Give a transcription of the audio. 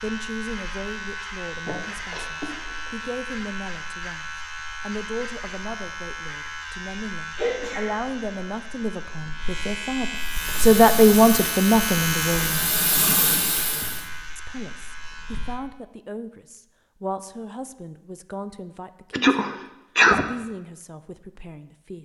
Then choosing a very rich lord among his vassals, he gave him Minella to wife, and the daughter of another great lord to Nanilla, allowing them enough to live upon with their father, so that they wanted for nothing in the world. In his palace, he found that the ogress, whilst her husband was gone to invite the king, was busying herself with preparing the feast.